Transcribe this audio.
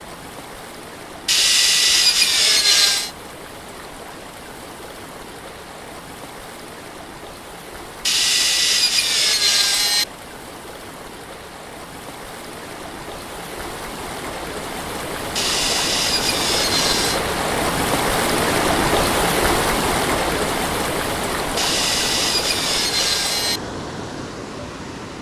(no speech)